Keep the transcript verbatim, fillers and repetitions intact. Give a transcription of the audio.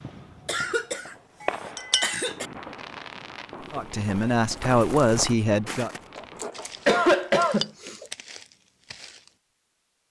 Talked to him and asked how it was he had got